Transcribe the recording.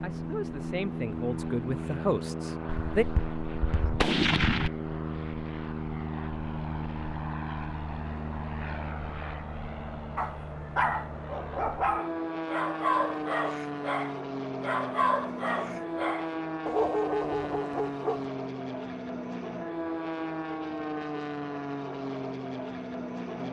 I suppose the same thing holds good with the hosts.